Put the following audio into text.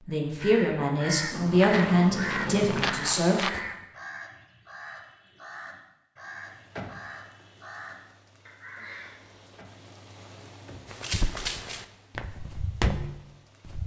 The inferior man is, on the other hand, difficult to serve.